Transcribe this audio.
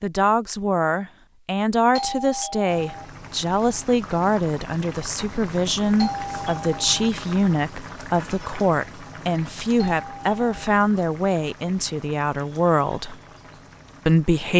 The dogs were, and are to this day, jealously guarded under the supervision of the chief eunuch of the court, and few have ever found their way into the outer world.